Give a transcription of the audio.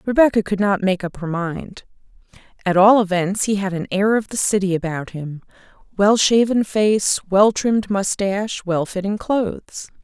Rebecca could not make up her mind. At all events, he had an air of the city about him, well-shaven face, well-trimmed mustache, well-fitting clothes.